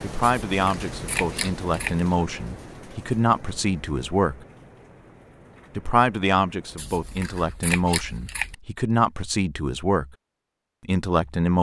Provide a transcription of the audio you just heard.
Deprived of the objects of both intellect and emotion, he could not proceed to his work. Deprived of the objects of both intellect and emotion, he could not proceed to his work. Intellect and emotion.